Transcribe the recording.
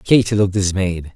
Kate looked dismayed.